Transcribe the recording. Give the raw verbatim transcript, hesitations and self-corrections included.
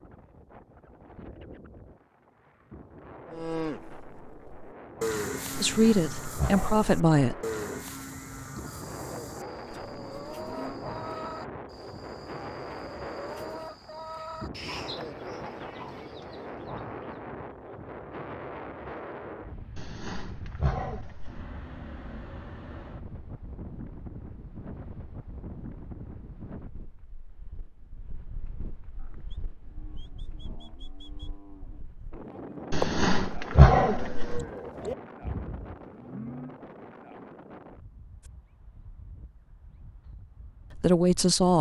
Just read it and profit by it. That awaits us all.